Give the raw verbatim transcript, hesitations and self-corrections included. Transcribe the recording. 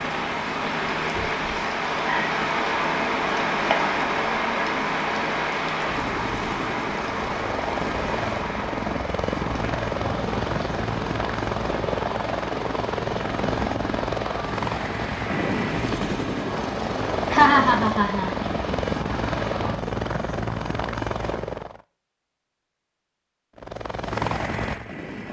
Ha ha ha ha ha ha.